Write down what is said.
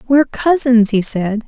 "We're cousins," he said.